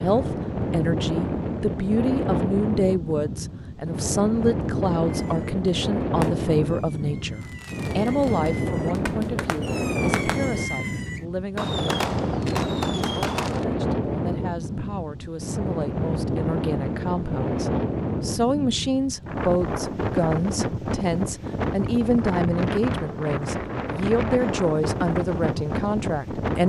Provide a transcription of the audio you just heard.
health, energy, the beauty of noonday woods, and of sunlit clouds are conditioned on the favor of nature. Animal life, from one point of view, is a parasite living on Earth. It is also a vegetable that has the power to assimilate most inorganic compounds. Sewing machines, boats, guns, tents, and even diamond engagement rings yield their joys under the renting contract.